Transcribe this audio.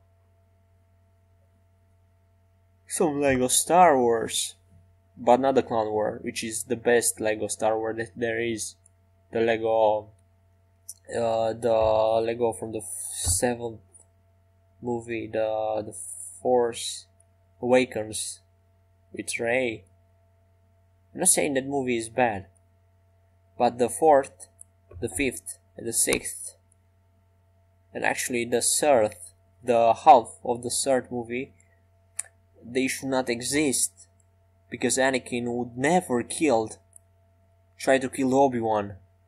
some Lego Star Wars, but not the Clone War, which is the best Lego Star Wars that there is. The Lego from the 7th movie, the Force Awakens with Rey. I'm not saying that movie is bad, but the 4th, the 5th, and the 6th, and actually the 3rd, the half of the 3rd movie, they should not exist, because Anakin would never try to kill Obi-Wan.